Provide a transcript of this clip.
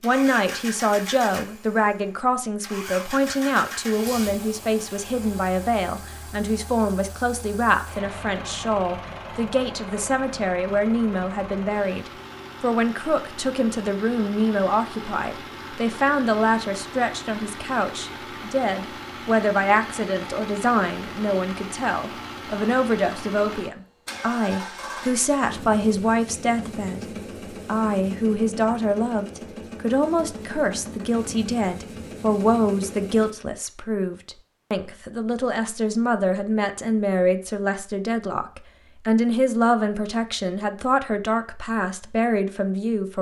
One night he saw Joe, the ragged crossing sweeper, pointing out to a woman whose face was hidden by a veil, and whose form was closely wrapped in a French shawl, the gate of the cemetery where Nemo had been buried. For when Crook took him to the room Nemo occupied, they found the latter stretched on his couch, dead, whether by accident or design, no one could tell, of an overdose of opium. I, who sat by his wife's deathbed, I, who his daughter loved, could almost curse the guilty dead, for woes the guiltless proved. At length the little Esther's mother had met and married Sir Leicester Dedlock, and in his love and protection had thought her dark past buried from view for